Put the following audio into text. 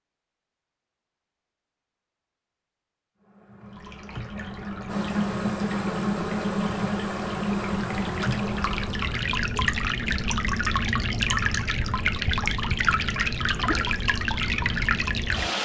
(no speech)